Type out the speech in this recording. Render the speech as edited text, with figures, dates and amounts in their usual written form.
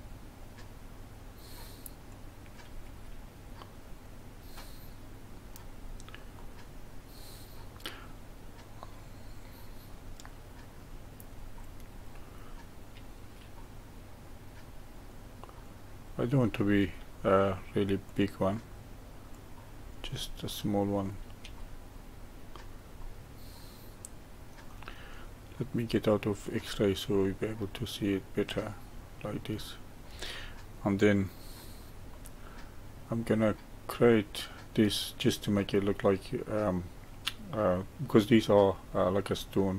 I don't want to be a really big one, just a small one. Let me get out of X-ray so we'll be able to see it better like this. And then I'm gonna create this just to make it look like because these are like a stone